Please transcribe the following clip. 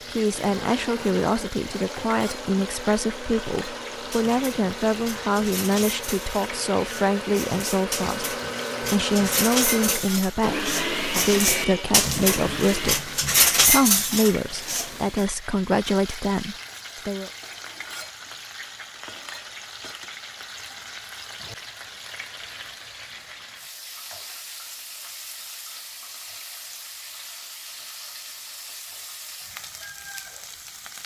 He is an actual curiosity to the quiet, inexpressive people who never can fathom how he managed to talk so frankly and so fast. And she has no things in her bag, thinks the cat made of wisdom. Come, neighbors, let us congratulate them. They will...